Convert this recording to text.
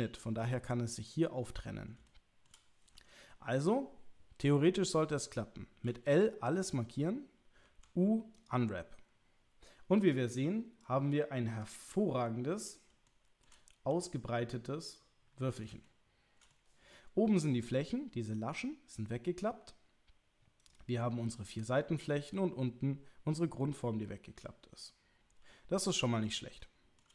Von daher kann es sich hier auftrennen. Also, theoretisch sollte es klappen. Mit L alles markieren, U unwrap. Und wie wir sehen, haben wir ein hervorragendes, ausgebreitetes Würfelchen. Oben sind die Flächen, diese Laschen, sind weggeklappt. Wir haben unsere 4 Seitenflächen und unten unsere Grundform, die weggeklappt ist. Das ist schon mal nicht schlecht.